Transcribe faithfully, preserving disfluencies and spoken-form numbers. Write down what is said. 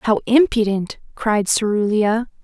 "How impudent!" cried Cerulia.